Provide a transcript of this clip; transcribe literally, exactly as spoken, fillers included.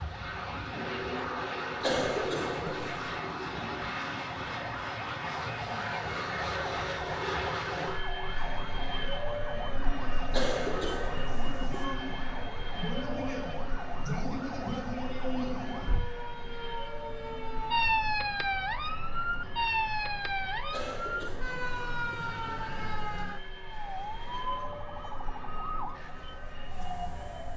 (no speech)